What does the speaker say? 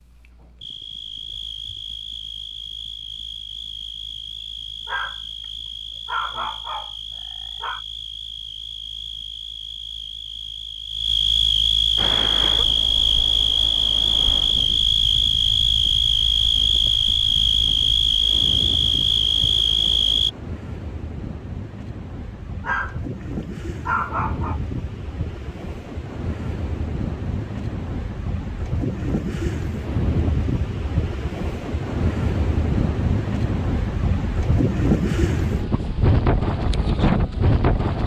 (no speech)